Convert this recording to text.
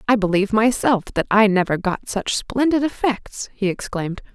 "I believe myself that I never got such splendid effects," he exclaimed.